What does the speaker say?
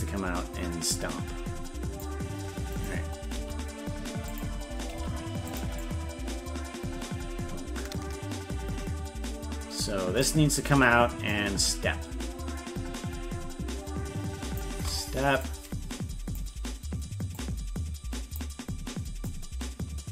to come out and stomp. Alright. So this needs to come out and step. Step.